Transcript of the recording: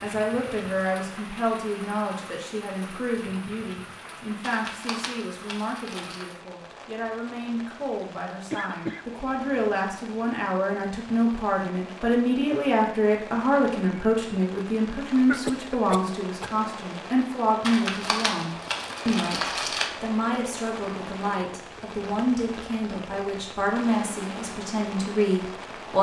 As I looked at her, I was compelled to acknowledge that she had improved in beauty. In fact, CC was remarkably beautiful, yet I remained cold by her side. The quadrille lasted 1 hour, and I took no part in it, but immediately after it, a harlequin approached me with the impertinence which belongs to his costume, and flogged me with his wand. That might have struggled with the light of the one dim candle by which Bartle Massey was pretending to read,